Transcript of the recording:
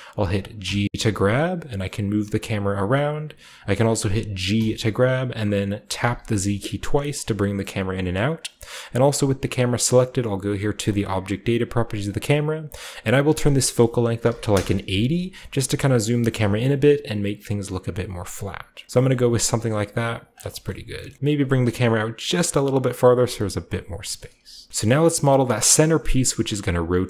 I'll hit G to grab, and I can move the camera around. I can also hit G to grab, and then tap the Z key twice to bring the camera in and out. And also with the camera selected, I'll go here to the object data properties of the camera, and I will turn this focal length up to like an 80, just to kind of zoom the camera in a bit and make things look a bit more flat. So I'm going to go with something like that. That's pretty good. Maybe bring the camera out just a little bit farther so there's a bit more space. So now let's model that center piece, which is going to rotate